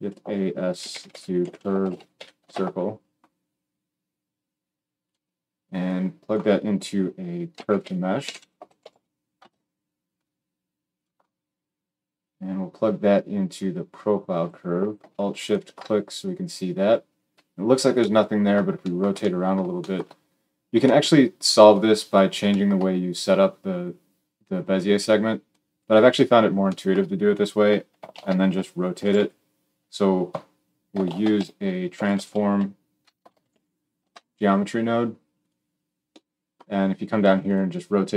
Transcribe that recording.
get AS to curve circle and plug that into a curve to mesh. And we'll plug that into the profile curve. Alt-Shift-click so we can see that. It looks like there's nothing there, but if we rotate around a little bit, you can actually solve this by changing the way you set up the Bezier segment. But I've actually found it more intuitive to do it this way and then just rotate it. So we'll use a transform geometry node. And if you come down here and just rotate